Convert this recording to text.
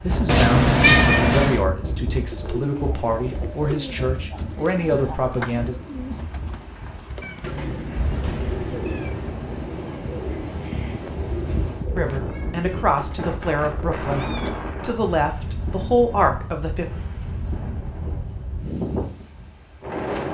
This is bound to happen with every artist who takes his political party or his church or any other propaganda. River and across to the flare of Brooklyn. To the left, the whole arc of the